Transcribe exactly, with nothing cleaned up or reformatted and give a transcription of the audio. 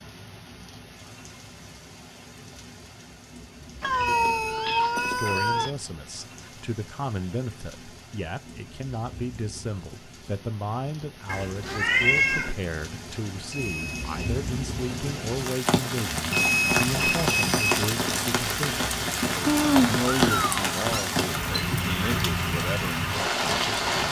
Historians' estimates to the common benefit, yet it cannot be dissembled that the mind of Alaric was ill prepared to receive, either in sleeping or waking visions, the impressions of Greek superstition.